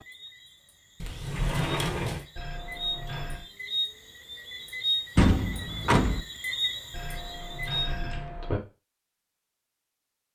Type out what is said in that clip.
(no speech)